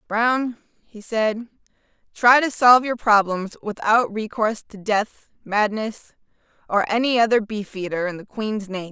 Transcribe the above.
"Brown," he said, "try to solve your problems without recourse to death, madness, or any other beefeater in the Queen's name."